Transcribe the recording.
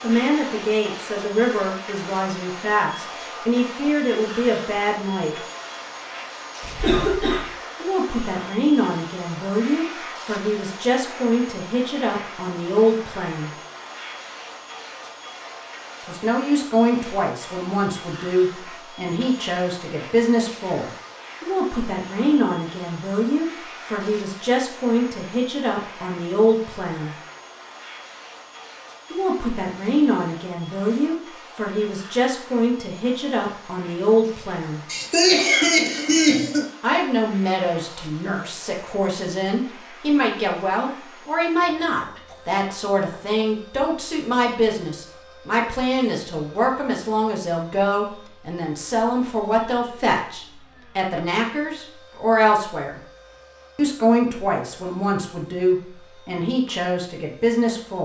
The man at the gate said the river was rising fast, and he feared it would be a bad night. "You won't put that rein on again, will you?" For he was just going to hitch it up on the old plan. "'Twas no use going twice when once would do, and he chose to get business full." "You won't put that rein on again, will you?" For he was just going to hitch it up on the old plan. "You won't put that rein on again, will you?" For he was just going to hitch it up on the old plan. "I have no meadows to nurse sick horses in. He might get well, or he might not. That sort of thing don't suit my business. My plan is to work 'em as long as they'll go, and then sell 'em for what they'll fetch, at the knackers or elsewhere. Use going twice when once would do, and he chose to get business full."